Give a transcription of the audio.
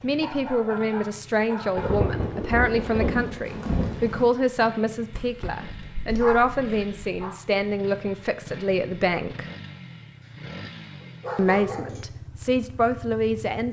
Many people remembered a strange old woman, apparently from the country, who called herself Mrs. Pegler, and who had often been seen standing looking fixedly at the bank. Amazement seized both Louisa and